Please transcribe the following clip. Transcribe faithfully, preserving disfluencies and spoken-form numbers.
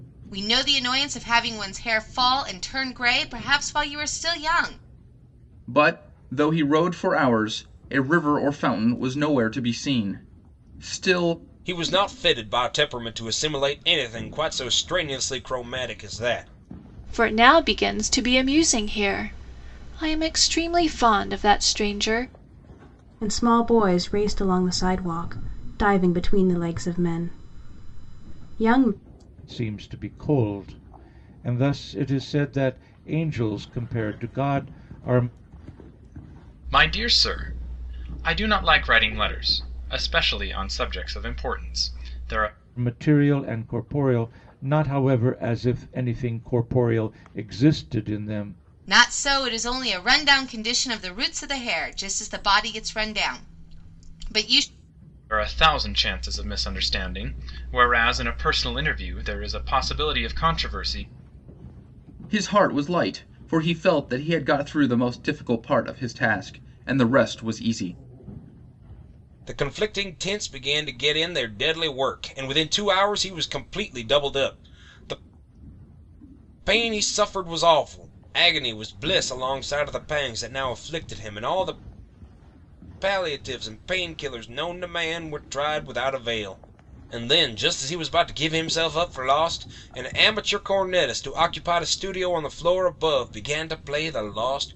We know the annoyance of having one's hair fall and turn gray, perhaps while you are still young. But, though he rode for hours, a river or fountain was nowhere to be seen. Still, he was not fitted by temperament to assimilate anything quite so strenuously chromatic as that. For it now begins to be amusing here. I am extremely fond of that stranger. And small boys raced along the sidewalk, diving between the legs of men. Young seems to be cold, and thus it is said that angels compared to God are... My dear sir, I do not like writing letters, especially on subjects of importance. There are material and corporeal, not however as if anything corporeal existed in them. Not so, it is only a run-down condition of the roots of the hair, just as the body gets run down. But you... There are a thousand chances of misunderstanding, whereas in a personal interview there is a possibility of controversy. His heart was light, for he felt that he had got through the most difficult part of his task, and the rest was easy. The conflicting tints began to get in their deadly work, and within two hours he was completely doubled up. The pain he suffered was awful. Agony was bliss alongside of the pangs that now afflicted him, and all the palliatives and painkillers known to man were tried without avail. And then, just as he was about to give himself up for lost, an amateur cornetist who occupied a studio on the floor above began to play the lost